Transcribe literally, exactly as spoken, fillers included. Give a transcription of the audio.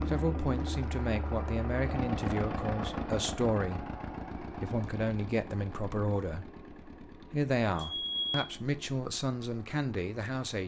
Several points seem to make what the American interviewer calls a story, if one could only get them in proper order. Here they are. Perhaps Mitchell, Sons and Candy, the house agent,